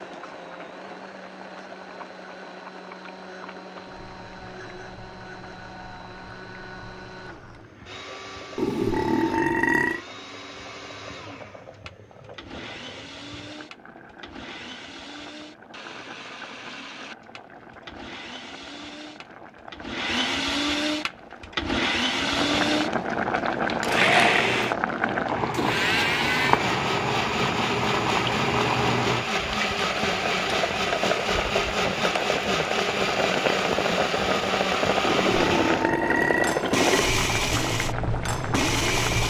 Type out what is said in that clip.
(no speech)